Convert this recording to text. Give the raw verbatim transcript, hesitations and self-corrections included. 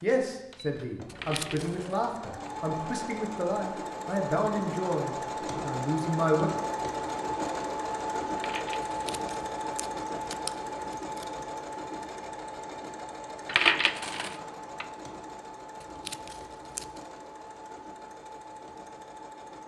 Yes, said he, I'm splitting with laughter, I'm twisting with delight, I am bound in joy, I'm losing my way.